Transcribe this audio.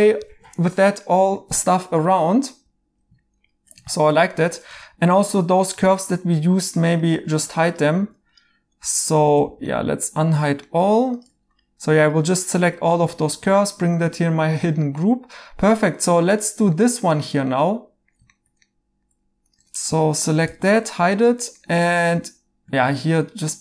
with that all stuff around. So I like that. And also those curves that we used, maybe just hide them. So yeah, let's unhide all. So yeah, I will just select all of those curves, bring that here in my hidden group. Perfect. So let's do this one here now. So select that, hide it, and yeah, here just